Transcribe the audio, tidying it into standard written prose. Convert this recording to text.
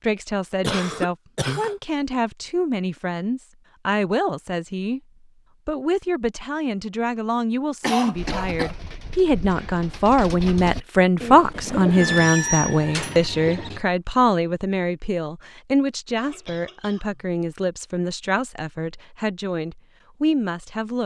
Drakestail said to himself, "One can't have too many friends." "I will," says he. "But with your battalion to drag along, you will soon be tired." He had not gone far when he met Friend Fox on his rounds that way. "Fisher," cried Polly with a merry peal, in which Jasper, unpuckering his lips from the Strauss effort, had joined. "We must have looked